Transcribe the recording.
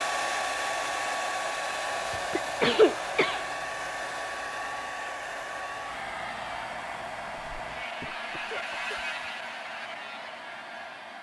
(no speech)